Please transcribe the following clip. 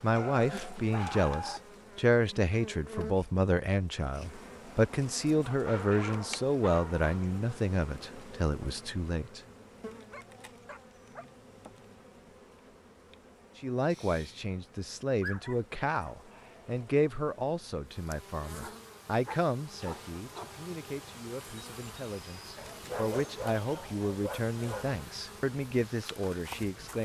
My wife, being jealous, cherished a hatred for both mother and child, but concealed her aversion so well that I knew nothing of it till it was too late. She likewise changed the slave into a cow, and gave her also to my farmer. I come, said he, to communicate to you a piece of intelligence, for which I hope you will return me thanks. Heard me give this order, she exclaimed,